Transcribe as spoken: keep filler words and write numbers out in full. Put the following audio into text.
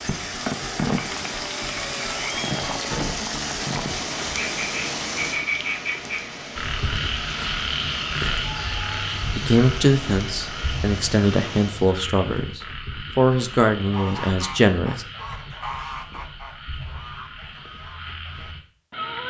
He came up to the fence and extended a handful of strawberries, for his garden was as generous